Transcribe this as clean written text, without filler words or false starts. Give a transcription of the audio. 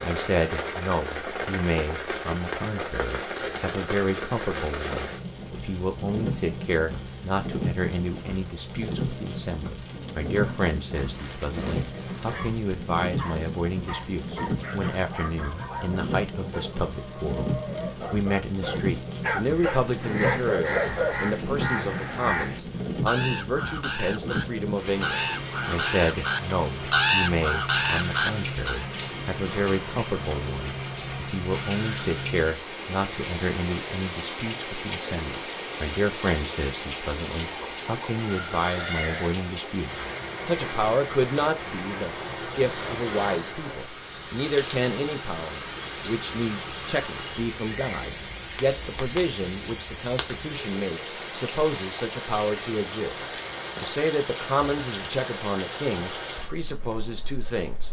I said, "No, you may, on the contrary, have a very comfortable one, if you will only take care not to enter into any disputes with the assembly." "My dear friend," says he pleasantly, "how can you advise my avoiding disputes?" One afternoon, in the height of this public quarrel, we met in the street. The new Republican materialists in the persons of the Commons, on whose virtue depends the freedom of England. I said, "No, you may, on the contrary, have a very comfortable one, if you will only take care not to enter into any disputes with the assembly." "My dear friend," says he pleasantly, "how can you advise my avoiding disputes?" "Such a power could not be the gift of a wise people. Neither can any power which needs checking be from God. Yet the provision which the Constitution makes supposes such a power to exist. To say that the Commons is a check upon the King presupposes two things.